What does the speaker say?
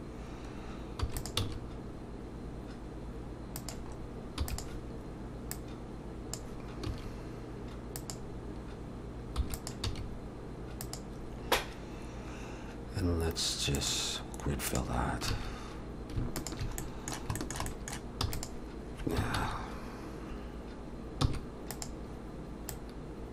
And let's just grid fill that. Yeah.